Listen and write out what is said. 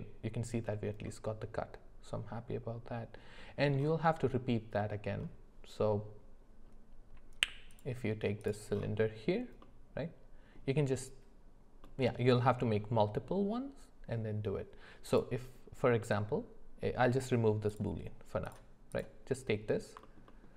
You can see that we at least got the cut, so I'm happy about that. And you'll have to repeat that again. So if you take this cylinder here, right, you can just, you'll have to make multiple ones and then do it. So if, for example, I'll just remove this Boolean for now, right? Just take this